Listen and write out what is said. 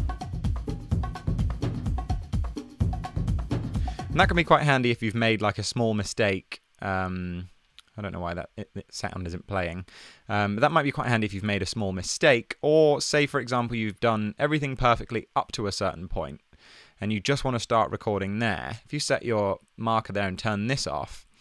And that can be quite handy if you've made like a small mistake. I don't know why that sound isn't playing. But that might be quite handy if you've made a small mistake. Or say, for example, you've done everything perfectly up to a certain point and you just want to start recording there. If you set your marker there and turn this off,